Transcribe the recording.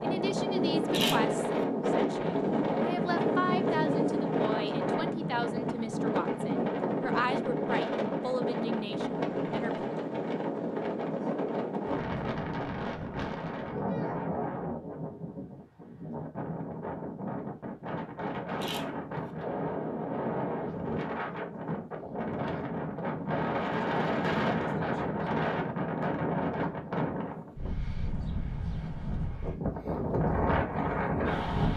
In addition to these bequests, said she, I have left 5,000 to the boy and 20,000 to Mr. Watson. Her eyes were bright and full of indignation, and her